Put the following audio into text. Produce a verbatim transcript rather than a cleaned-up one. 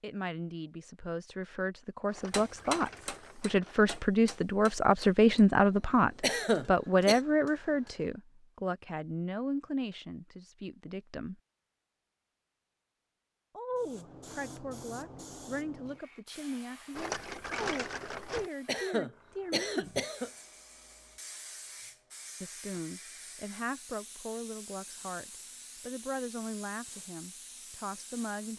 It might indeed be supposed to refer to the course of Gluck's thoughts, which had first produced the dwarf's observations out of the pot. But whatever it referred to, Gluck had no inclination to dispute the dictum. "Oh!" cried poor Gluck, running to look up the chimney after him. "Oh, dear, dear, dear me!" The spoon, it half broke poor little Gluck's heart, but the brothers only laughed at him, tossed the mug into